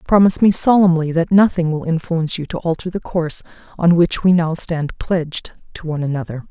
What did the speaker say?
Promise me solemnly that nothing will influence you to alter the course on which we now stand pledged to one another.